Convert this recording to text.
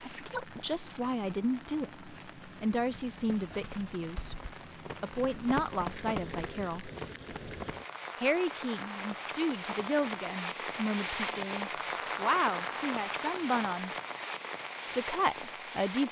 I forget just why I didn't do it, and Darcy seemed a bit confused, a point not lost sight of by Carol. Harry King and stewed to the gills again, murmured Pete gaily. Wow, he has some bun on. It's a cut, a deep